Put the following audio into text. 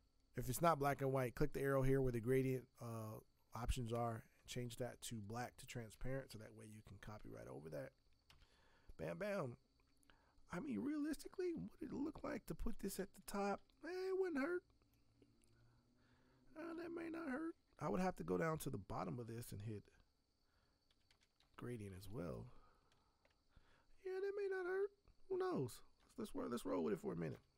If it's not black and white, click the arrow here where the gradient options are. Change that to black to transparent so that way you can copy right over that. Bam, bam. I mean, realistically, what did it look like to put this at the top? It wouldn't hurt. That may not hurt. I would have to go down to the bottom of this and hit gradient as well. Yeah, that may not hurt. Who knows? Let's roll with it for a minute.